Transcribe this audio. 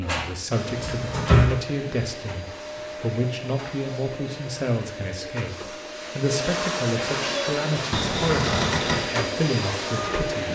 is subject to the fatality of destiny, from which not we immortals themselves can escape, and the spectacle of such calamities horrifies and filling us with pity.